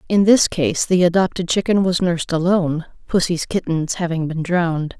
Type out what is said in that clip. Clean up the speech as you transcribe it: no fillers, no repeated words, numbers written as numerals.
In this case, the adopted chicken was nursed alone, Pussy's kittens having been drowned.